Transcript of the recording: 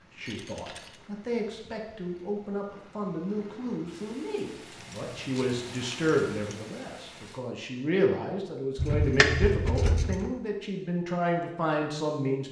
she thought, that they expect to open up a fund of new clues for me. But she was disturbed nevertheless, because she realized that it was going to make difficult a thing that she'd been trying to find some means